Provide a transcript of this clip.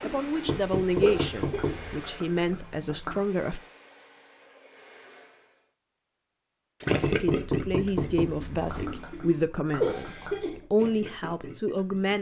Upon which double negation, which he meant as a stronger to play his game of basic with the commandant, only helped to augment